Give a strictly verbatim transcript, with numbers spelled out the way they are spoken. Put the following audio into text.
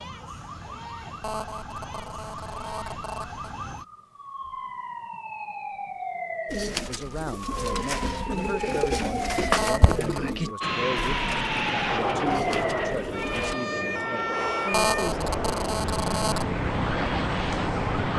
It was around till March. For the first very long it was to go with the treasure received in his head.